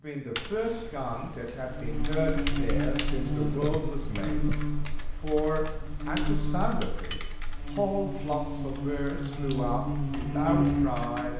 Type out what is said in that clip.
been the first gun that had been heard there since the world was made, for at the sound of it, whole flocks of birds flew up with loud cries